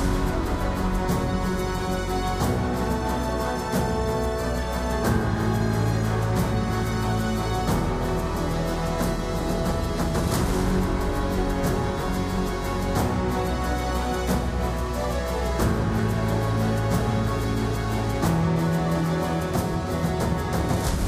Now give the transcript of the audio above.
(no speech)